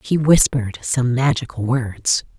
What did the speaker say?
He whispered some magical words.